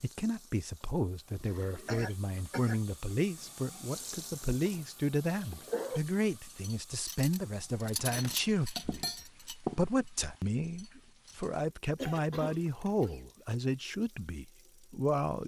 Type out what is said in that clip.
It cannot be supposed that they were afraid of my informing the police, for what could the police do to them? The great thing is to spend the rest of our time cheerfully. But what me? For I've kept my body whole, as it should be, while